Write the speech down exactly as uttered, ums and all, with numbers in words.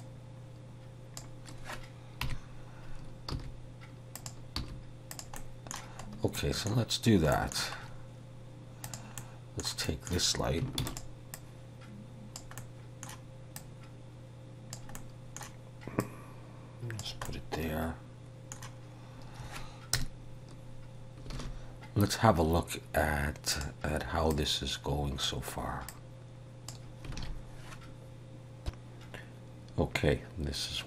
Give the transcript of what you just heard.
Okay, so let's do that. Let's take this light. Let's put it there. Let's have a look at at how this is going so far. Okay, this is